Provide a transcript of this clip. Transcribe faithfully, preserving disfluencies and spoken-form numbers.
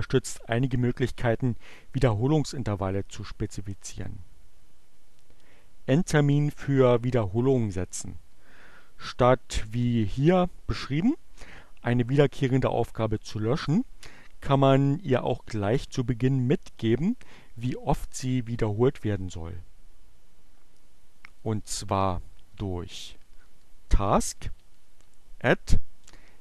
unterstützt einige Möglichkeiten, Wiederholungsintervalle zu spezifizieren. Endtermin für Wiederholungen setzen. Statt wie hier beschrieben, eine wiederkehrende Aufgabe zu löschen, kann man ihr auch gleich zu Beginn mitgeben, wie oft sie wiederholt werden soll. Und zwar durch Task add